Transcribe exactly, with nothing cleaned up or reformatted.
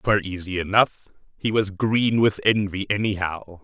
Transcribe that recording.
For easy enough, he was green with envy anyhow.